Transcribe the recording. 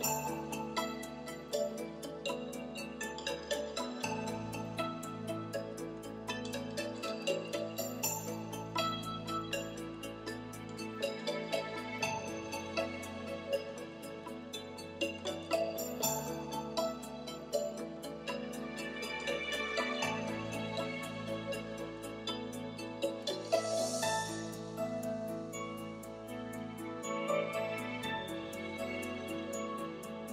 (no speech)